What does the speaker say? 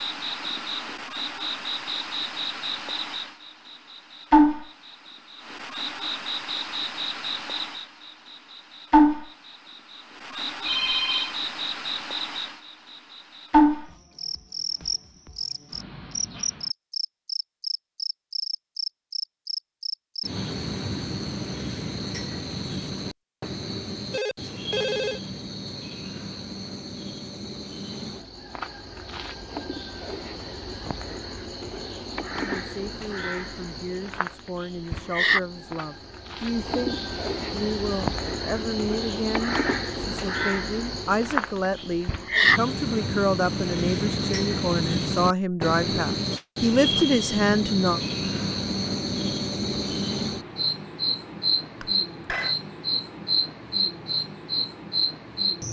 Safely away from years and scorn in the shelter of his love. Do you think we will ever meet again? She said faintly. Isaac Galletly, comfortably curled up in a neighbor's chimney corner, saw him drive past. He lifted his hand to knock.